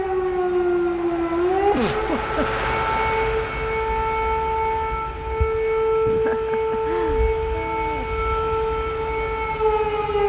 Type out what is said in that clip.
(no speech)